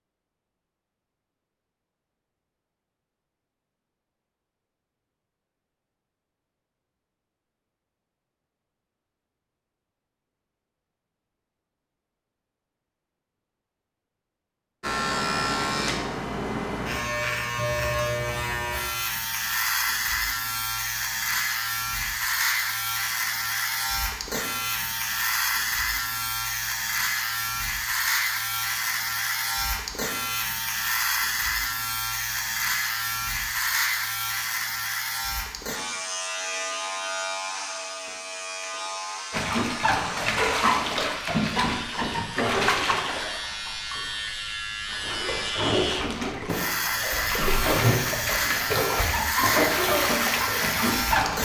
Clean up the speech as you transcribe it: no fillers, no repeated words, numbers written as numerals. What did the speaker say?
(no speech)